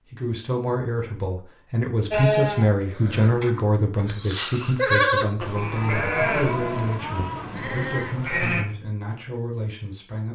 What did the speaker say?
He grew still more irritable, and it was Princess Mary who generally bore the brunt of his frequent fits of unprovoked nature. Quite different and natural relations sprang up